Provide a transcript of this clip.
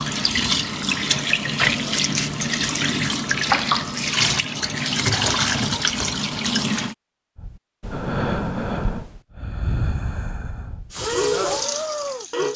(no speech)